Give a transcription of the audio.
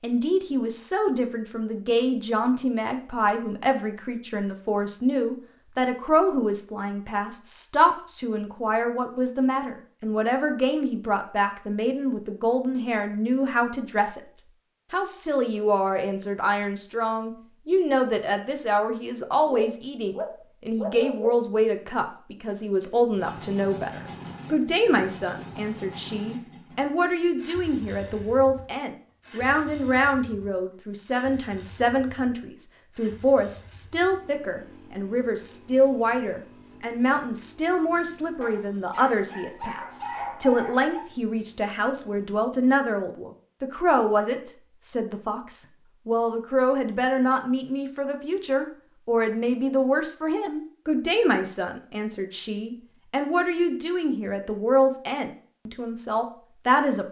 Indeed, he was so different from the gay, jaunty Magpie whom every creature in the forest knew, that a Crow who was flying past stopped to inquire what was the matter, and whatever game he brought back the maiden with the golden hair knew how to dress it. "How silly you are!" answered Iron Strong. "You know that at this hour he is always eating." And he gave World's Weight a cuff, because he was old enough to know better. "Good day, my son," answered she. "And what are you doing here at the world's end?" Round and round he rode, through 7 times 7 countries, through forests still thicker, and rivers still wider, and mountains still more slippery than the others he had passed, till at length he reached a house where dwelt another old woman. "The Crow, was it?" said the Fox. "Well, the Crow had better not meet me for the future, or it may be the worse for him." "Good day, my son," answered she. "And what are you doing here at the world's end?" To himself, "That is a